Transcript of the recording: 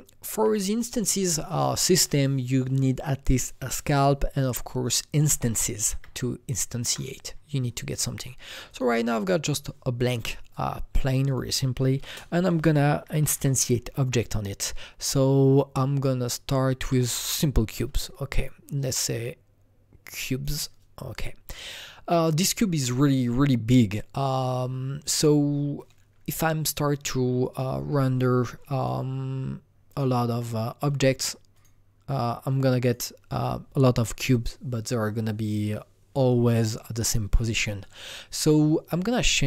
For the instances system, you need at least a scalp and of course instances to instantiate. You need to get something. So right now I've got just a blank plane very simply, and I'm gonna instantiate object on it. So I'm gonna start with simple cubes. Okay, let's say cubes. Okay, this cube is really big. So if I'm start to render a lot of objects, I'm gonna get a lot of cubes, but they are gonna be always at the same position. So I'm gonna change